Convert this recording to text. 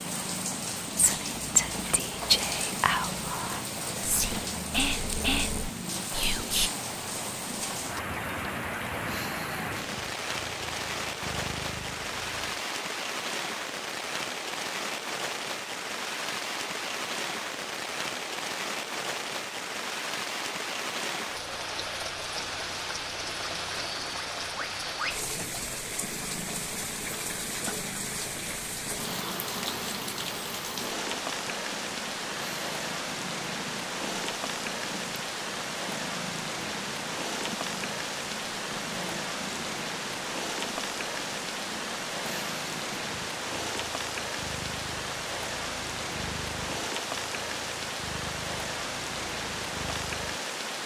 Listening to DJ Outlaw, CNN.